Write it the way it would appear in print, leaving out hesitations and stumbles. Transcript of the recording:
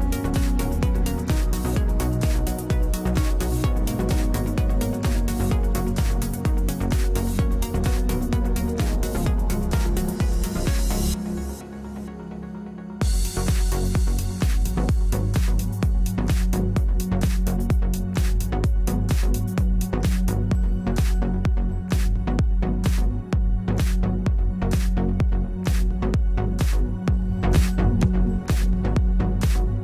(no speech)